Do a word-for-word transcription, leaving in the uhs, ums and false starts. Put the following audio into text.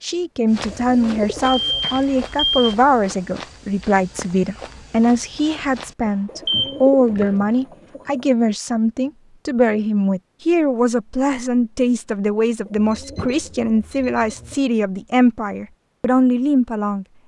"She came to tell me herself only a couple of hours ago," replied Subira. "And as he had spent all their money, I gave her something to bury him with." Here was a pleasant taste of the ways of the most Christian and civilized city of the empire. Could only limp along